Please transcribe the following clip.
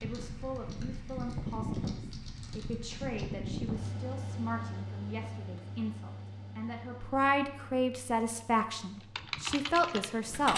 It was full of youthful impulsiveness. It betrayed that she was still smarting from yesterday's insult, and that her pride craved satisfaction. She felt this herself,